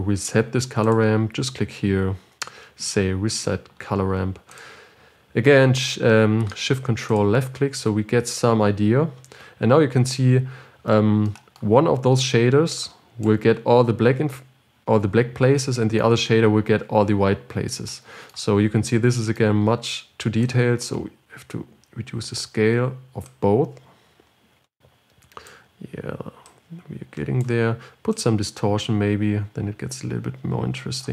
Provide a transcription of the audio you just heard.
reset this color ramp, just click here, say reset color ramp. Again, shift control left click, so we get some idea. And now you can see one of those shaders will get all the black places, and the other shader will get all the white places. So you can see this is again much too detailed, so we have to reduce the scale of both. Yeah, we're getting there. Put some distortion maybe, then it gets a little bit more interesting.